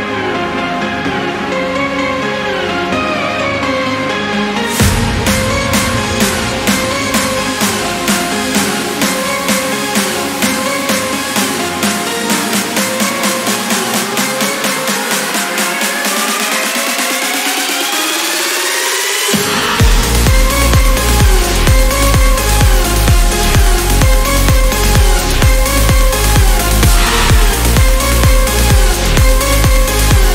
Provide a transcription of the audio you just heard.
(no speech)